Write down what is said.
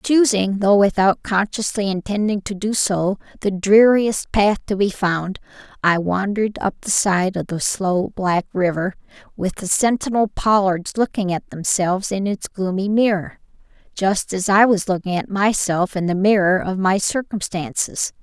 choosing, though without consciously intending to do so, the dreariest path to be found, I wandered up the side of the slow black river, with the sentinel pollards looking at themselves in its gloomy mirror, just as I was looking at myself in the mirror of my circumstances.